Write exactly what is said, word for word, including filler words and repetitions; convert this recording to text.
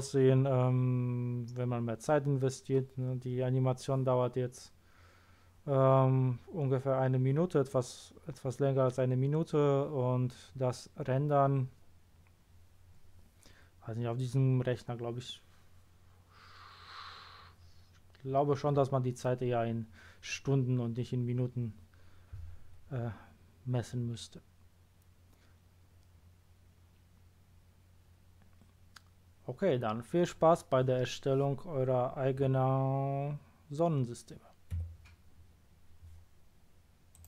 aussehen, ähm, wenn man mehr Zeit investiert. Ne? Die Animation dauert jetzt ähm, ungefähr eine Minute, etwas, etwas länger als eine Minute, und das Rendern, weiß nicht, auf diesem Rechner glaube ich, ich glaube schon, dass man die Zeit eher in Stunden und nicht in Minuten äh, messen müsste. Okay, dann viel Spaß bei der Erstellung eurer eigenen Sonnensysteme.